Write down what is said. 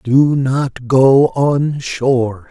Do not go on shore.